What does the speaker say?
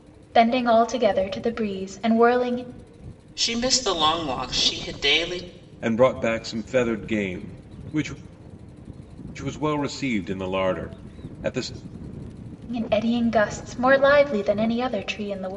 bending all together to the breeze and whirling. She missed the long walks she had daily, and brought back some feathered game, which was well received in the larder. At this, in eddying gusts more lively than any other tree in the